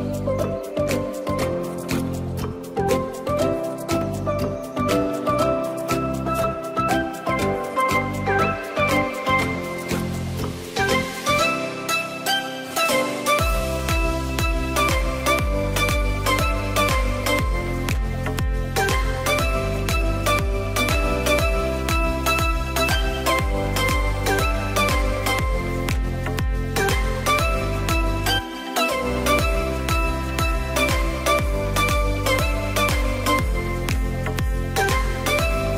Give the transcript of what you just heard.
(no speech)